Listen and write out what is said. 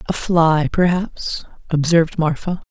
A fly, perhaps, observed Marfa.